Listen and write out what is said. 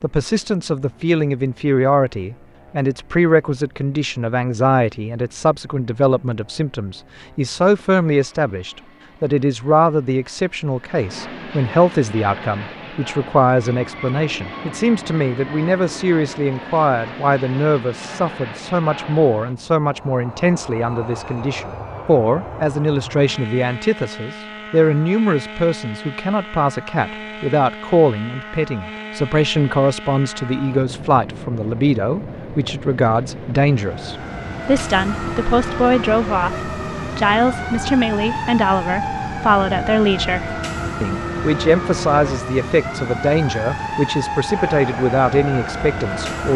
The persistence of the feeling of inferiority and its prerequisite condition of anxiety and its subsequent development of symptoms is so firmly established that it is rather the exceptional case when health is the outcome which requires an explanation. It seems to me that we never seriously inquired why the nervous suffered so much more and so much more intensely under this condition. For, as an illustration of the antithesis, there are numerous persons who cannot pass a cat without calling and petting it. Suppression corresponds to the ego's flight from the libido, which it regards dangerous. This done, the postboy drove off. Giles, Mr. Maylie, and Oliver followed at their leisure. Which emphasizes the effects of a danger which is precipitated without any expectance or